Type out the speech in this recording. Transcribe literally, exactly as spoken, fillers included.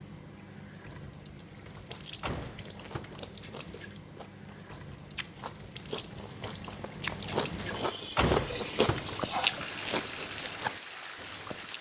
(no speech)